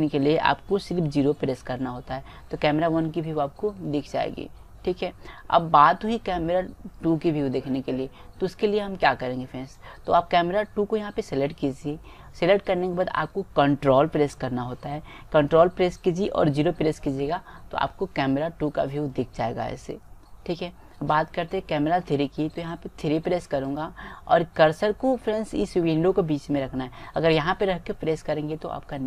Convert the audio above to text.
के लिए आपको सिर्फ 0 प्रेस करना होता है, तो कैमरा 1 की व्यू आपको दिख जाएगी। ठीक है, अब बात हुई कैमरा 2 की व्यू देखने के लिए, तो उसके लिए हम क्या करेंगे फ्रेंड्स, तो आप कैमरा 2 को यहाँ पे सेलेक्ट कीजिए। सेलेक्ट करने के बाद आपको कंट्रोल प्रेस करना होता है, कंट्रोल प्रेस कीजिए और 0 प्रेस कीजिएगा तो आपको कैमरा 2 का व्यू दिख जाएगा ऐसे। ठीक है, बात करते हैं कैमरा 3 की, तो यहाँ पे 3 प्रेस करूँगा और कर्सर को फ्रेंड्स इस विंडो के बीच में रखना है। अगर यहाँ पे रख के प्रेस करेंगे तो आपका